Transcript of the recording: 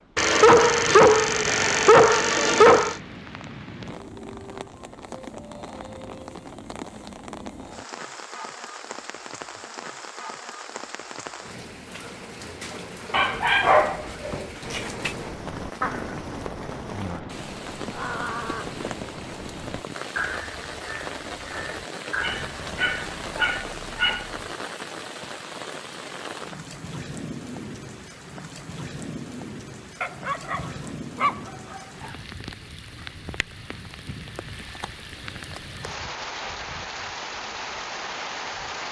(no speech)